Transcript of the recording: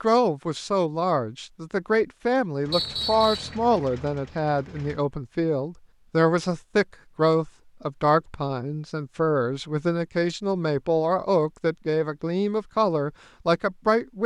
grove was so large that the great family looked far smaller than it had in the open field. There was a thick growth of dark pines and firs, with an occasional maple or oak that gave a gleam of color like a bright